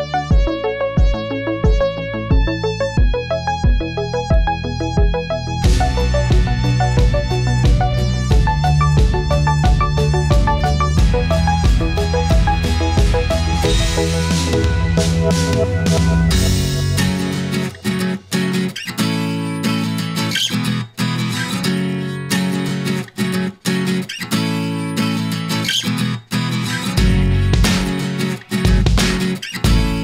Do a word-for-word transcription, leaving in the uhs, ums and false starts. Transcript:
(no speech)